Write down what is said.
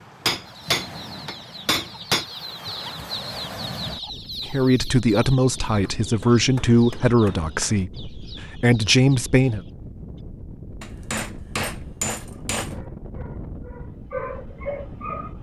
Carried to the utmost height his aversion to heterodoxy, and James Bainham.